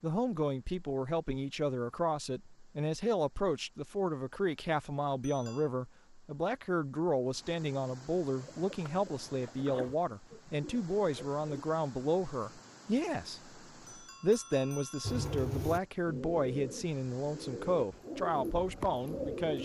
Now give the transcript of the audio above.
The home-going people were helping each other across it, and as Hale approached the ford of a creek half a mile beyond the river, a black-haired girl was standing on a boulder looking helplessly at the yellow water, and 2 boys were on the ground below her. Yes! This, then, was the sister of the black-haired boy he had seen in the Lonesome Cove. Trial postponed because